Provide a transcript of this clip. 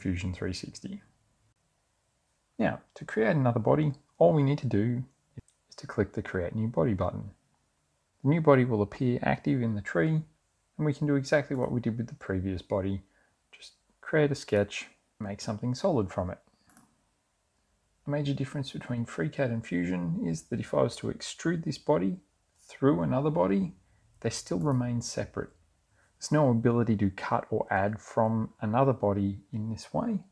Fusion 360. Now, to create another body, all we need to do is to click the Create New Body button. The new body will appear active in the tree, and we can do exactly what we did with the previous body. Just create a sketch, make something solid from it. The major difference between FreeCAD and Fusion is that if I was to extrude this body through another body, they still remain separate. There's no ability to cut or add from another body in this way.